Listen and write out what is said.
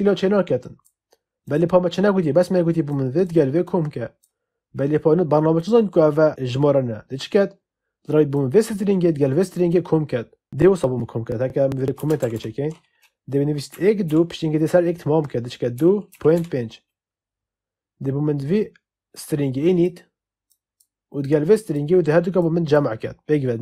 إلا چنا كتن بلی پا ما چنا گویی بس ما گویی بومن ذات قال في كوم كا بلی پا نت برنامج چون كوا جمارنا ديشكت درای بومن في سترینگ قال في سترینگ كوم كات دیو صابوم كوم كات هكا مدير كومنت هكا چكين دي بنویسید ایک دو پشتینگی دی سر ایک تمام کرده چکه 2.5 دی بومن في سترینگی اینید و دگل في سترینگی و ده هر دو که بومن جمع کرد بگید